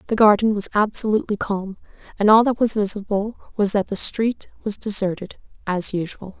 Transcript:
The garden was absolutely calm, and all that was visible was that the street was deserted, as usual.